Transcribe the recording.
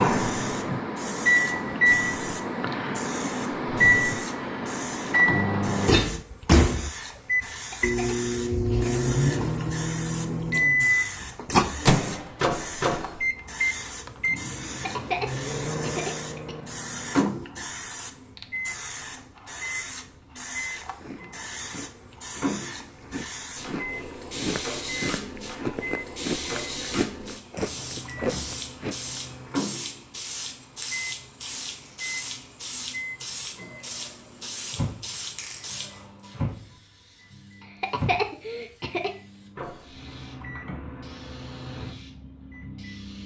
(no speech)